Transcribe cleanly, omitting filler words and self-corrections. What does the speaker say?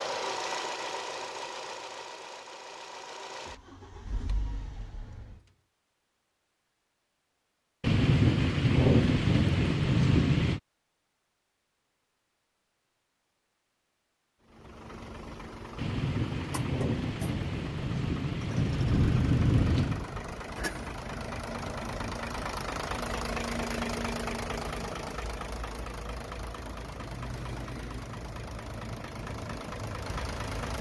(no speech)